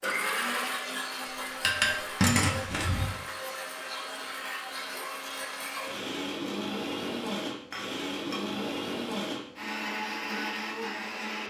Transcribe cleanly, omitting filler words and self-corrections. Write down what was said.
(no speech)